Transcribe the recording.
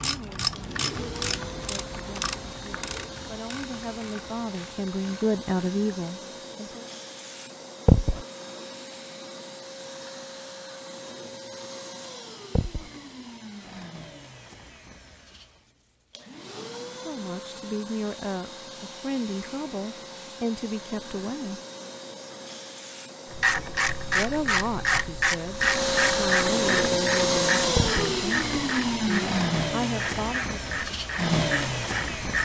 Yes, it is good to be honest with you. But only the Heavenly Father can bring good out of evil. And so so much to be near a friend in trouble and to be kept away. "What a lot," he said, smiling at their noble anticipation. "I have thought of it